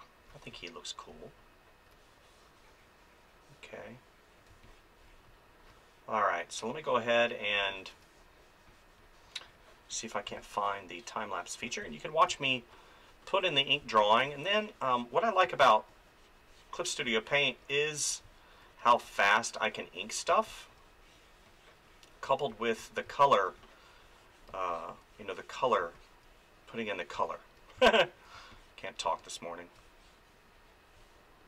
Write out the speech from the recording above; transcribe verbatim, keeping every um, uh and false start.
I think he looks cool. Okay. Alright, so let me go ahead and see if I can't find the time-lapse feature. And you can watch me put in the ink drawing. And then um, what I like about Clip Studio Paint is how fast I can ink stuff, coupled with the color, uh, you know, the color, putting in the color. Can't talk this morning.